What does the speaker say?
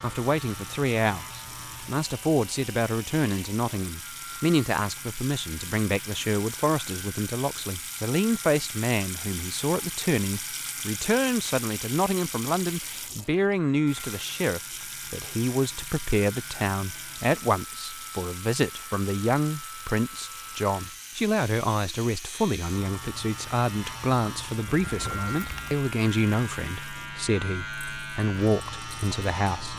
After waiting for 3 hours, Master Ford set about a return into Nottingham, meaning to ask for permission to bring back the Sherwood Foresters with him to Locksley. The lean-faced man whom he saw at the turning returned suddenly to Nottingham from London, bearing news to the sheriff that he was to prepare the town at once for a visit from the young Prince John. She allowed her eyes to rest fully on young Fitzooth's ardent glance for the briefest moment. "Hail again, you know, friend," said he, and walked into the house.